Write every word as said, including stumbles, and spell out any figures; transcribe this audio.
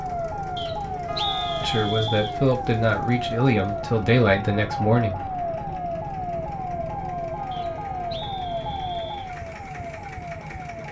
was that Philip did not reach Ilium till daylight the next morning.